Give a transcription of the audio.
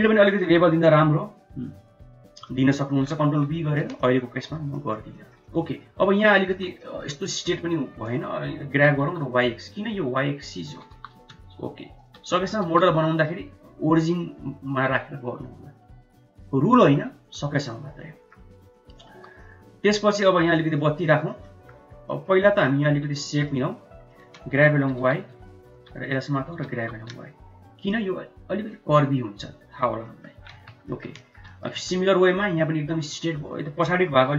पनि अलिकति लेभल दिँदा राम्रो दिन सक्नुहुन्छ कन्ट्रोल बी गरेर अहिलेको केसमा म गर्दिन ओके अब यहाँ अलिकति यस्तो स्टेट पनि भएन ग्राब गरौँ न y एक्स किन यो y एक्सिस हो ओके सकेसम्म मोडल बनाउँदाखेरि ओरिजिनमा राखेर गर्नु होला रुल होइन सकेसम्म मात्रै त्यसपछि अब यहाँ अलिकति बत्ती राखौँ अब पहिला त हामी यहाँ अलिकति सेप मिलाउँ ग्राब एलोङ y र यसलाई समातौँ र ग्राब एलोङ y किन यो अलिकति कर्भी हुन्छ थाहा होला हामीलाई ओके सिमिलर वेमा यहाँ पनि एकदम स्ट्रेट भयो पछाडि भएको